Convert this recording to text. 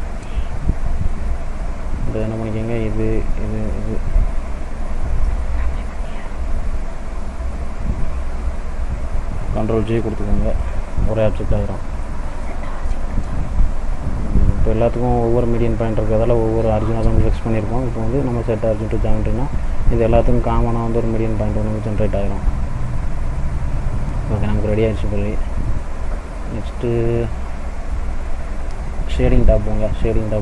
இப்போ என்ன பண்ணிக்கோங்க, இது இது இது Ctrl J கொடுத்துக்கோங்க, ஒரே ஆப்ஜெக்ட் ஆகிரும். இப்போ எல்லாத்துக்கும் ஒவ்வொரு மீடியன் பாயிண்ட் இருக்கிறதால ஒவ்வொரு ஆரிஜினாக தான் ஃபிக்ஸ் பண்ணியிருக்கோம். இப்போ வந்து நம்ம செட் ஆரிஜின் டு ஜாமெட்ரினா இது எல்லாத்துக்கும் காமனாக வந்து ஒரு மீடியன் பாயிண்ட் ஒன்று ஜென்ரேட் ஆகிரும். ஓகே, நமக்கு ரெடி ஆகிடுச்சு. சொல்லி நெக்ஸ்ட்டு ஷேடிங் டாப் போங்க. Shading top